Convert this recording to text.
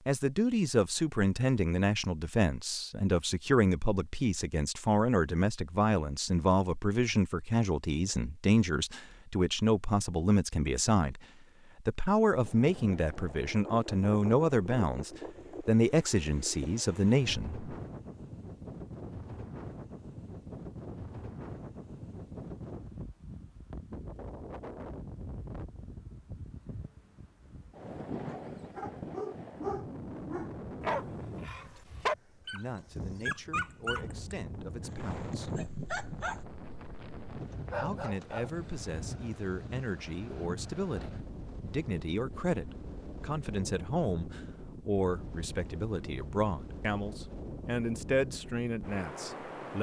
As the duties of superintending the national defense and of securing the public peace against foreign or domestic violence involve a provision for casualties and dangers to which no possible limits can be assigned, the power of making that provision ought to know no other bounds than the exigencies of the nation. Not to the nature or extent of its powers. How can it ever possess either energy or stability, dignity or credit, confidence at home or respectability abroad? Camels, and instead strain at gnats.